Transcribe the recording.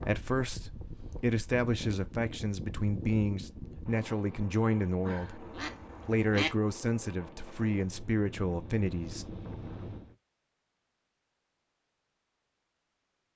At first, it establishes affections between beings naturally conjoined in the world. Later, it grows sensitive to free and spiritual affinities.